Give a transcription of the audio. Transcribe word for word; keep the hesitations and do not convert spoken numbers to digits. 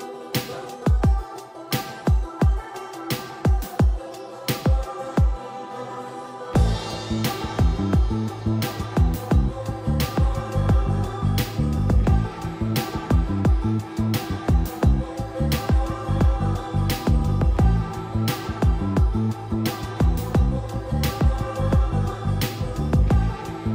(no speech)